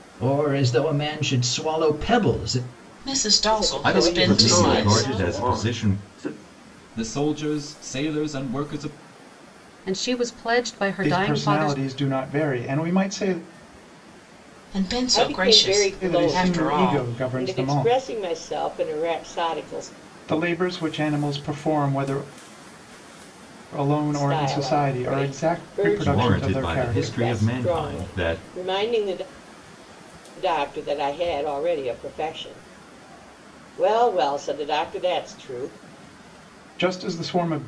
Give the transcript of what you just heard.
Or as though a man should swallow pebbles. Mrs. Dalzell has been to regarded as a position. The soldiers, sailors, and workers of... And she was pledged by her dying father's... These personalities do not vary, and we might say... And been so gracious, after all. Ego governs them all. Expressing myself in a rhapsodical... The labors which animals perform, whether alone or in society, are exact reproductions of their character. The history of mankind that... Reminding the doctor that I had already a profession. Well, well, said the doctor, that's true. Just as the swarm of